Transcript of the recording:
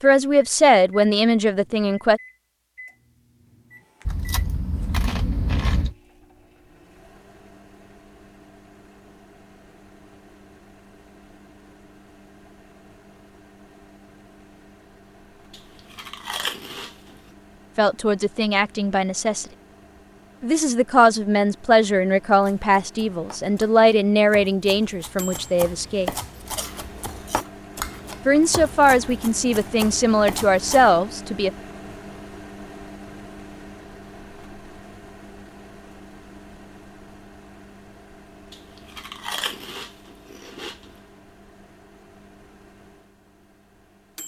For as we have said, when the image of the thing in question felt towards a thing acting by necessity. This is the cause of men's pleasure in recalling past evils, and delight in narrating dangers from which they have escaped. For insofar as we conceive a thing similar to ourselves to be a